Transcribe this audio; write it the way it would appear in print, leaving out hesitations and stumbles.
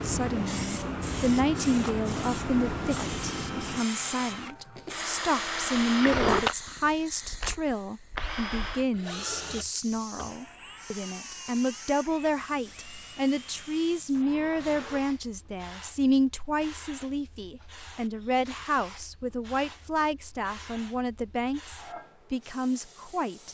Suddenly the nightingale up in the thicket becomes silent, stops in the middle of its highest trill, and begins to snarl. In it and look double their height, and the trees mirror their branches there, seeming twice as leafy, and a red house with a white flagstaff on one of the banks becomes quite